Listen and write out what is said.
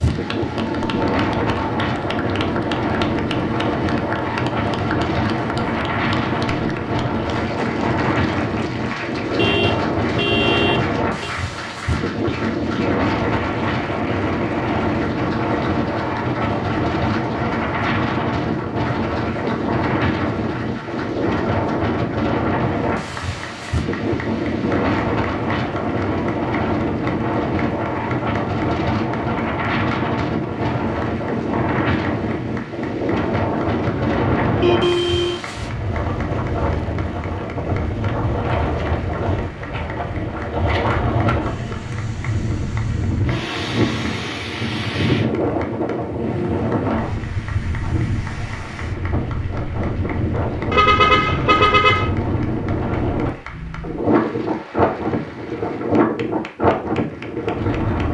(no speech)